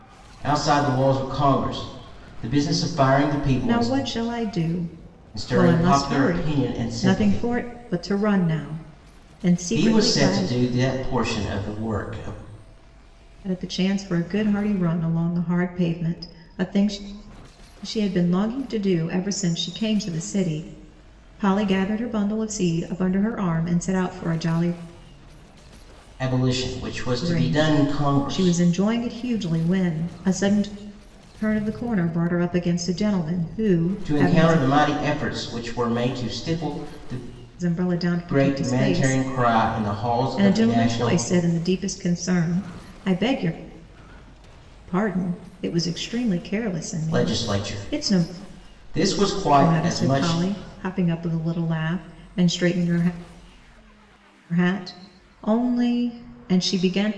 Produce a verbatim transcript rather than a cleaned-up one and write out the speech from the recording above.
outside the walls of Congress. The business of firing the people. Now what shall I do? Stirring well, popular opinion and sympathy. Nothing for it but to run now. And he was set to do that portion of the work. At the chance for a good hearty run along the hard pavement, a thing she, she had been longing to do ever since she came to the city, Polly gathered her bundle of seed up under her arm and set out for a jolly abolition, which was to be done in Congress. She was enjoying it hugely when a sudden turn of the corner brought her up against a gentleman who, to encounter the mighty efforts which were made to stifle the his umbrella down to great humanitarian face, cry in the halls and of the national... And a gentleman's voice said in the deepest concern, "I beg your pardon. It was extremely careless in me." Legislature. It's no... This was quite as said much... Polly, hopping up with a little laugh and straightening her, ha her hat. Only... And she began